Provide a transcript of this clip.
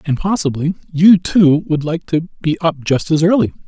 And possibly you too would like to be up just as early.